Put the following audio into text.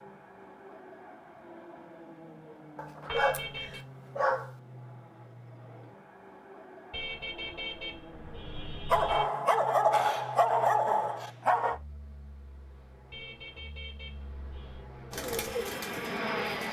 (no speech)